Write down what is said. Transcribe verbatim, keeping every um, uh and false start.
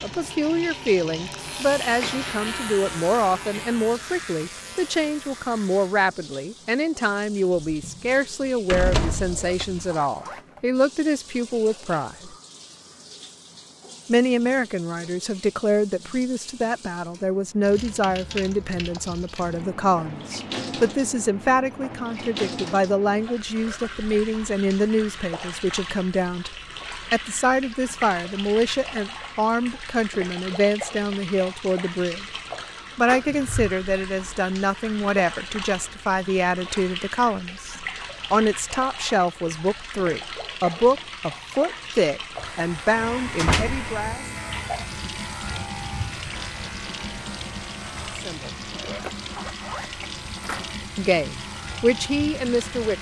a peculiar feeling, but as you come to do it more often and more quickly, the change will come more rapidly, and in time you will be scarcely aware of the sensations at all. He looked at his pupil with pride. Many American writers have declared that previous to that battle there was no desire for independence on the part of the colonists. But this is emphatically contradicted by the language used at the meetings and in the newspapers which have come down. At the sight of this fire, the militia and armed countrymen advanced down the hill toward the bridge. But I consider that it has done nothing whatever to justify the attitude of the colonists. On its top shelf was Book Three, a book a foot thick and bound in heavy brass symbol, game, which he and Mister Wicker